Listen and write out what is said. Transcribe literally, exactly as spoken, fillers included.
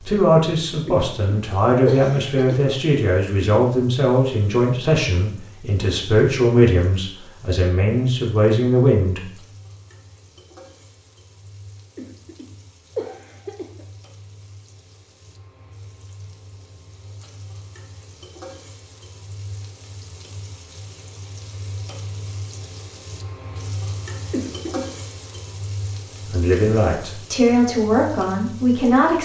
Two artists of Boston, tired of the atmosphere of their studios, resolved themselves in joint session into spiritual mediums as a means of raising the wind. And live in light. Material to work on, we cannot